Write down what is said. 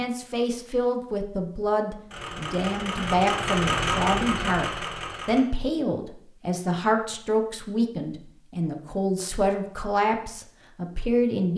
man's face filled with the blood dammed back from the throbbing heart, then paled as the heart strokes weakened and the cold sweat of collapse appeared in